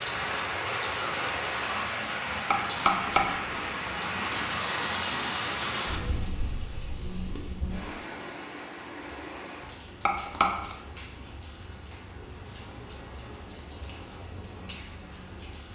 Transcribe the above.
(no speech)